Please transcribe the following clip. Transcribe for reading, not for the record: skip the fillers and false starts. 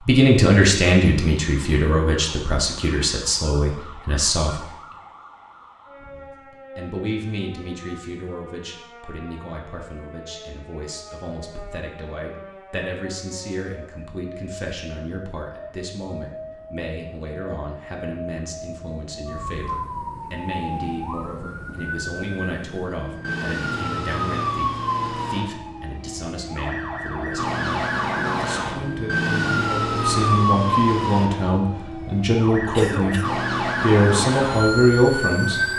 Beginning to understand you, Dmitry Fyodorovich, the prosecutor said slowly, in a soft. And believe me, Dmitry Fyodorovich, put in Nikolai Parfenovich in a voice of almost pathetic delight, that every sincere and complete confession on your part at this moment may, later on, have an immense influence in your favor, and may indeed, moreover, and it was only when I tore it off that I became a downright thief and a dishonest man for the rest of my life. Sidney Monkey of Longtown and General Copeland. They are some of my very old friends.